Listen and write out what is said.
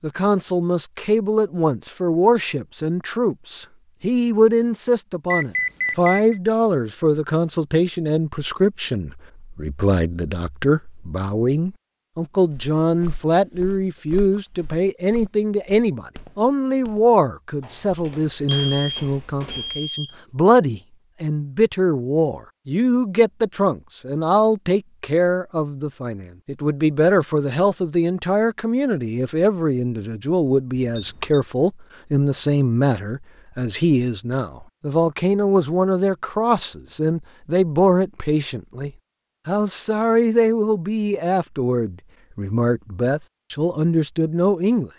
The consul must cable at once for warships and troops. He would insist upon it. $5 for the consultation and prescription, replied the doctor, bowing. Uncle John flatly refused to pay anything to anybody. Only war could settle this international complication. Bloody and bitter war. You get the trunks, and I'll take care of the finance. It would be better for the health of the entire community if every individual would be as careful in the same matter as he is now. The volcano was one of their crosses, and they bore it patiently. How sorry they will be afterward, remarked Beth. Rachel understood no English,